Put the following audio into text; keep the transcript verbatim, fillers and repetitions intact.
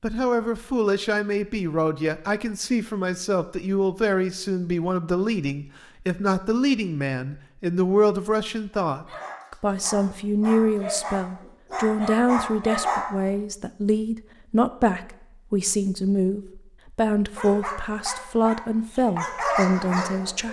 But however foolish I may be, Rodya, I can see for myself that you will very soon be one of the leading, if not the leading man, in the world of Russian thought. By some funereal spell, drawn down through desperate ways that lead, not back, we seem to move, bound forth past flood and fell on Dante's track.